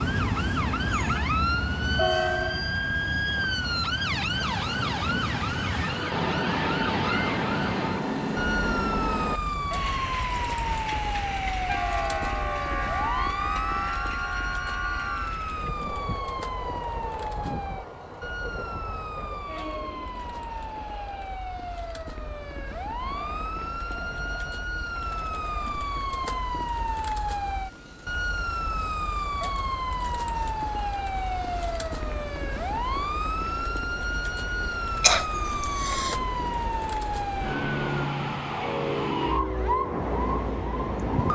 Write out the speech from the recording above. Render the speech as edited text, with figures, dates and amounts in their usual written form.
(no speech)